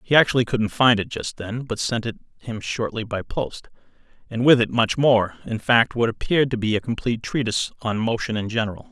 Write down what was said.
He actually couldn't find it just then, but sent it him shortly by post, and with it much more, in fact what appeared to be a complete treatise on motion in general.